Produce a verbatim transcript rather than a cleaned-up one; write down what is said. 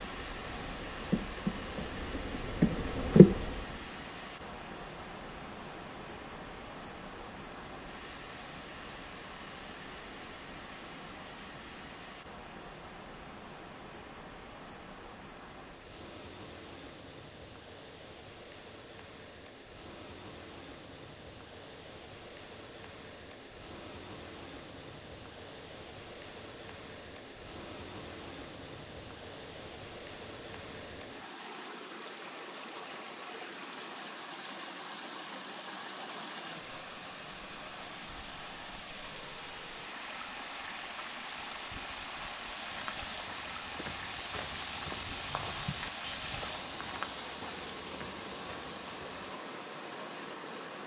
(no speech)